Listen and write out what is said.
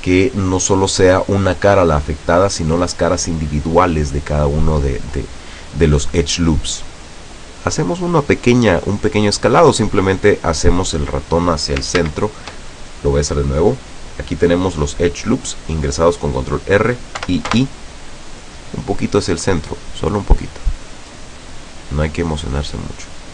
que no solo sea una cara la afectada, sino las caras individuales de cada uno de los edge loops. Hacemos un pequeño escalado, simplemente hacemos el ratón hacia el centro. Lo voy a hacer de nuevo. Aquí tenemos los edge loops ingresados con control R y I. Un poquito hacia el centro, solo un poquito. No hay que emocionarse mucho.